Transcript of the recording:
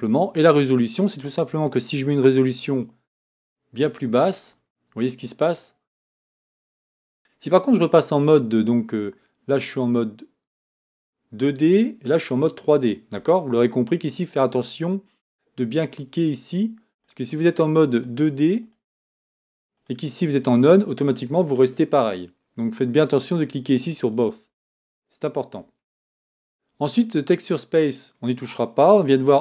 simplement. Et la résolution, c'est tout simplement que si je mets une résolution bien plus basse, vous voyez ce qui se passe? Si par contre je repasse en mode, donc là je suis en mode 2D, et là je suis en mode 3D, d'accord? Vous l'aurez compris qu'ici, faire attention de bien cliquer ici, parce que si vous êtes en mode 2D, et qu'ici vous êtes en on, automatiquement vous restez pareil. Donc faites bien attention de cliquer ici sur both, c'est important. Ensuite, Texture Space, on n'y touchera pas, on vient de voir